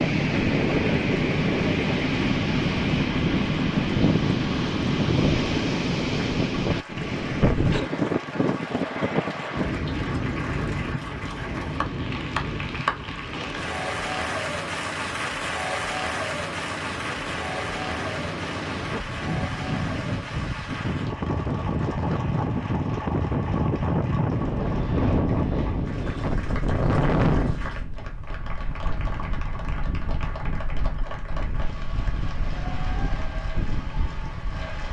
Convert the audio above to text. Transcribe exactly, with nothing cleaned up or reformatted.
(no speech)